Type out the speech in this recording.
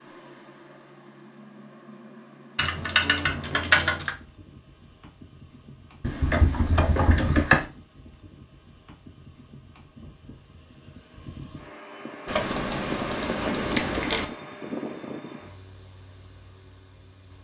(no speech)